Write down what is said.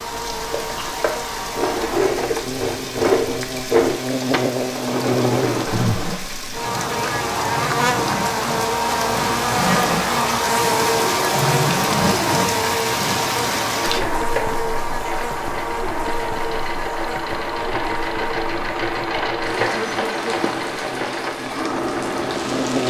(no speech)